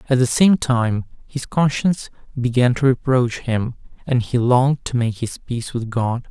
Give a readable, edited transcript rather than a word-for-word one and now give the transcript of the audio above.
At the same time, his conscience began to reproach him, and he longed to make his peace with God.